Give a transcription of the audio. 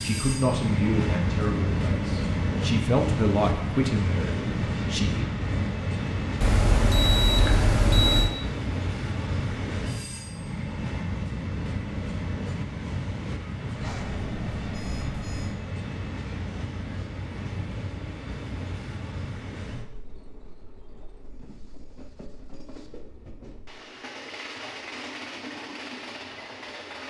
She could not endure that terrible place. She felt her life quitting her. She